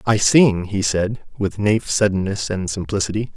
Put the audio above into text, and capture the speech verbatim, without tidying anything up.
"I sing," he said, with naïve suddenness and simplicity.